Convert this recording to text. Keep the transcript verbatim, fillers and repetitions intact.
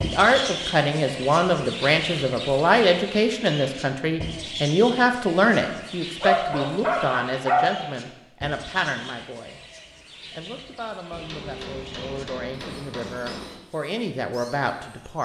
The art of cutting is one of the branches of a polite education in this country, and you'll have to learn it if you expect to be looked on as a gentleman and a pattern, my boy. I looked about among the vessels moored or anchored in the river for any that were about to depart.